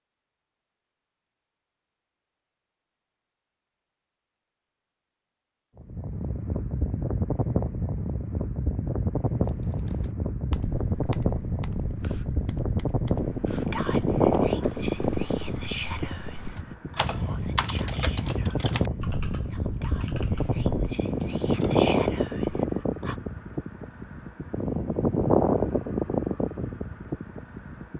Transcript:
Sometimes the things you see in the shadows are more than just shadows. Sometimes the things you see in the shadows are